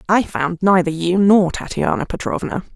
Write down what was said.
I found neither you nor Tatiana Petrovna.